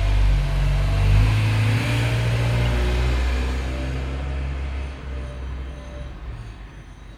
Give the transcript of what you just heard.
(no speech)